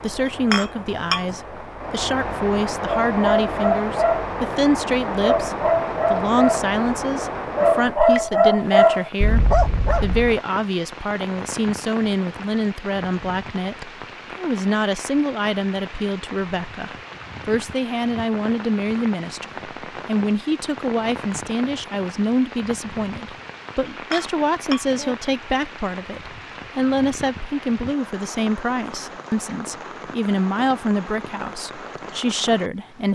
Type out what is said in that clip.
The searching look of the eyes, the sharp voice, the hard knotty fingers, the thin straight lips, the long silences, the front piece that didn't match her hair, the very obvious parting that seemed sewn in with linen thread on black net. There was not a single item that appealed to Rebecca. First they had it I wanted to marry the minister, and when he took a wife in Standish I was known to be disappointed. But Mr. Watson says he'll take back part of it, and let us have pink and blue for the same price. Nonsense. Even a mile from the brick house. She shuddered, and